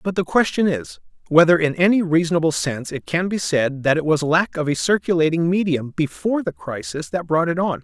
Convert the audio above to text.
But the question is, whether in any reasonable sense it can be said that it was lack of a circulating medium before the crisis that brought it on.